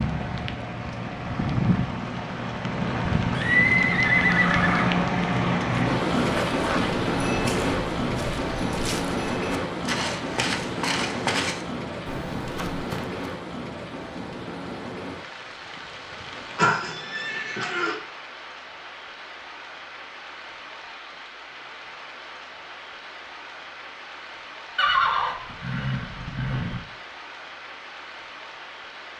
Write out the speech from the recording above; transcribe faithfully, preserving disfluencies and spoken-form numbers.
(no speech)